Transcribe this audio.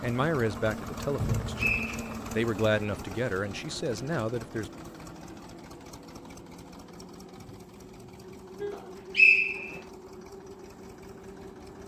and Myra is back at the telephone exchange. They were glad enough to get her, and she says now that if there's...